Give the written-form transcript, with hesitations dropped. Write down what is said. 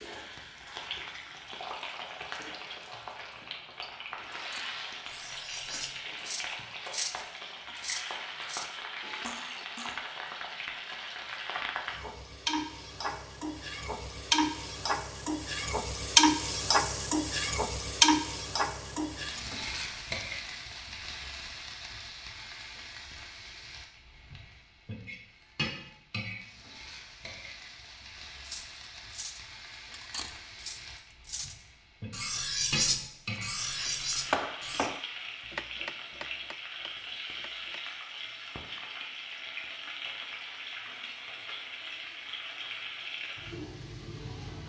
(no speech)